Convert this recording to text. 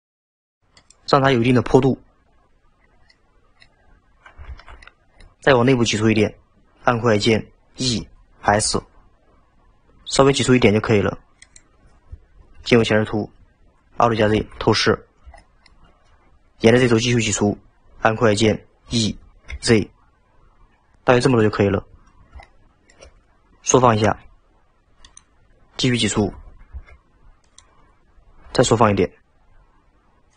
让它有一定的坡度，再往内部挤出一点，按快键 E、S， 稍微挤出一点就可以了。进入显示图 ，Alt 加 Z 透视，沿着这轴继续挤出，按快键 E、Z， 大约这么多就可以了。缩放一下，继续挤出，再缩放一点。